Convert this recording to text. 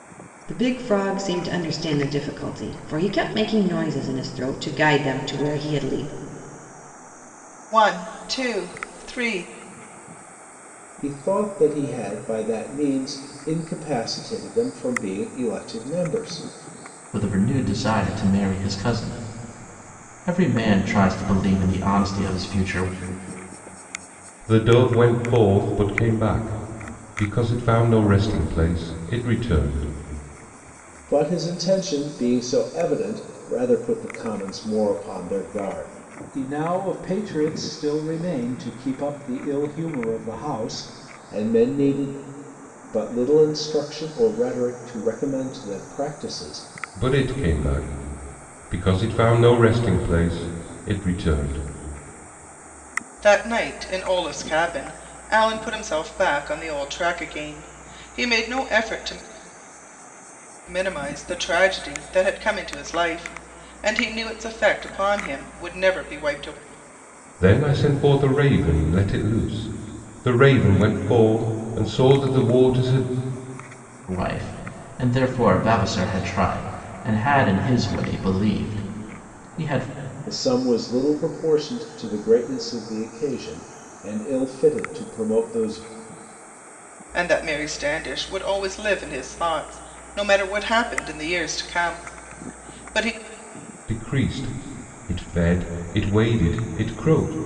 The big frog seemed to understand their difficulty, for he kept making noises in his throat to guide them to where he had leaped. 1, 2, 3. He thought that he had, by that means, incapacitated them from being elected members. With a renewed desire to marry his cousin. Every man tries to believe in the honesty of his future. The dove went forth but came back. Because it found no resting place, it returned. But his intention, being so evident, rather put the Commons more upon their guard. Enow of patriots still remained to keep up the ill humor of the House, and men needed but little instruction or rhetoric to recommend to their practices. But it came back. Because it found no resting place, it returned. That night, in Olaf's cabin, Alan put himself back on the old track again. He made no effort to minimize the tragedy that had come into his life, and he knew its effect upon him would never be wiped away. Then I sent forth a raven and let it loose. The raven went forth and saw that the waters had wife, and therefore Vavasor had tried, and had in his way believed. He had the sum was little proportioned to the greatness of the occasion, and ill-fitted to promote those, and that Mary Standish would always live in his thoughts, no matter what happened in the years to come. But he decreased, it fed, it waded, it croaked.